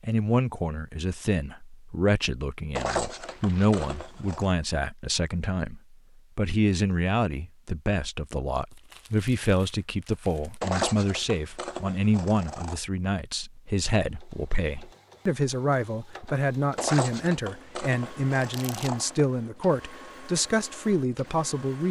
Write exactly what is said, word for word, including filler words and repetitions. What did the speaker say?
and in one corner is a thin, wretched-looking animal whom no one would glance at a second time. But he is in reality the best of the lot. If he fails to keep the foal and its mother safe on any one of the three nights, his head will pay. Of his arrival, but had not seen him enter, and, imagining him still in the court, discussed freely the possible reason